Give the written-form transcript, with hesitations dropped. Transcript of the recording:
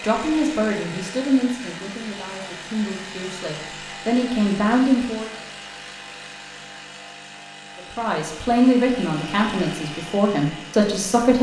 Dropping his burden, he stood an instant looking his eyes that kindled fiercely. Then he came bounding toward the prize plainly written on the countenances before him, such as succoured him